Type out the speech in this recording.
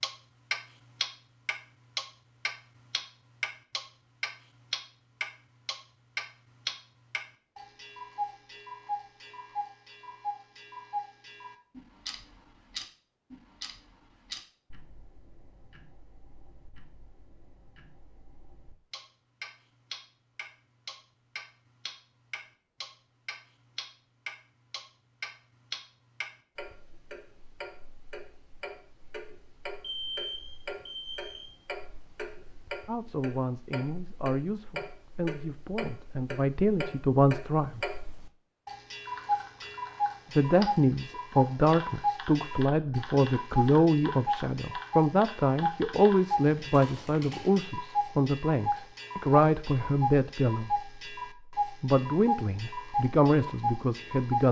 Parts of one's innings are useful and give point and vitality to one's drive. The deafness of darkness took flight before the glory of shadow. From that time he always slept by the side of Ursus on the planks. He cried for her bedfellow. But Gwynplaine became restless because he had begun